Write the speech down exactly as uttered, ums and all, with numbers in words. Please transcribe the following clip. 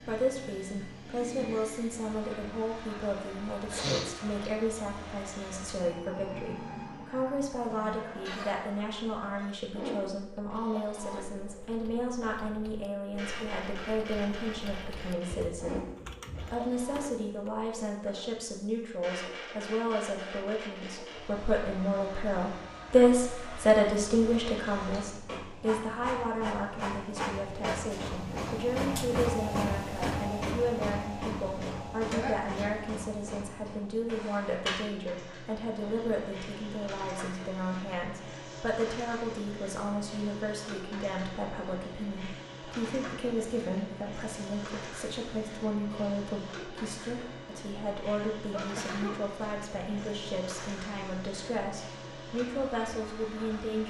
For this reason, President Wilson summoned the whole people of the United States to make every sacrifice necessary for victory. Congress by law decreed that the National Army should be chosen from all male citizens and males not enemy aliens who had declared their intention of becoming citizen. Of necessity, the lives and the ships of neutrals, as well as of belligerents, were put in mortal peril. This, said a distinguished economist, is the high water mark in the history of taxation. The German traders in America and a few American people argued that American citizens had been duly warned of the danger and had deliberately taken their lives into their own hands, but the terrible deed was almost universally condemned by public opinion. Do you think the king was given, without pressing length, such a place to one recoilable history? That he had ordered the use of neutral flags by English ships in time of distress. Neutral vessels would be in danger